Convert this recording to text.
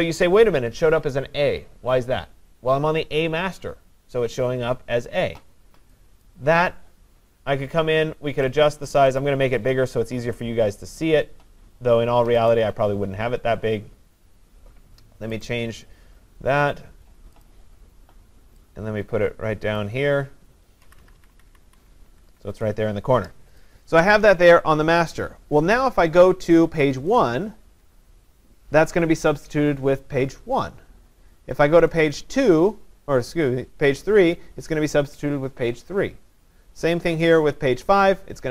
you say, wait a minute, it showed up as an A. Why is that? Well, I'm on the A master, so it's showing up as A. That, I could come in, we could adjust the size. I'm going to make it bigger so it's easier for you guys to see it, though in all reality, I probably wouldn't have it that big. Let me change that, and then we put it right down here. So it's right there in the corner. So I have that there on the master. Well, now if I go to page 1, that's going to be substituted with page 1. If I go to page 2, or excuse me, page 3, it's going to be substituted with page 3. Same thing here with page 5. It's going to